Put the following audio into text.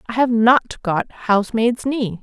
I have not got housemaid's knee.